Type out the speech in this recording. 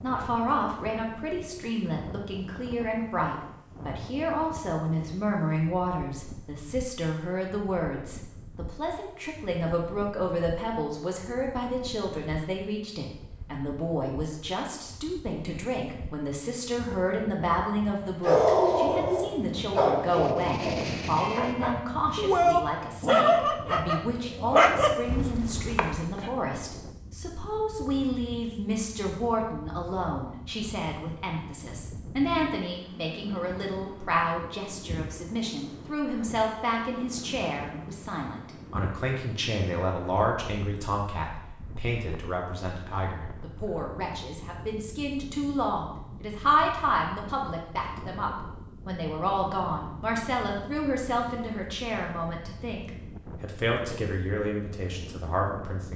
Not far off ran a pretty streamlet looking clear and bright, but here also in its murmuring waters the sister heard the words. The pleasant trickling of a brook over the pebbles was heard by the children as they reached it, and the boy was just stooping to drink when the sister heard in the babbling of the brook. She had seen the children go away, and following them cautiously like a snake, had bewitched all the springs and streams in the forest. "Suppose we leave Mr. Wharton alone," she said with emphasis, and Anthony, making her a little proud gesture of submission, threw himself back in his chair and was silent. On a clanking chain they led a large angry tomcat, painted to represent a tiger. "The poor wretches have been skinned too long. It is high time the public backed them up." When they were all gone, Marcella threw herself into her chair a moment to think. Had failed to give her yearly invitation to the Harvard Princeton